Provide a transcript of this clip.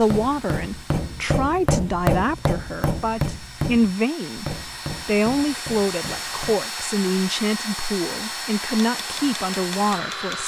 the water and tried to dive after her, but in vain. They only floated like corks in the enchanted pool and could not keep underwater for a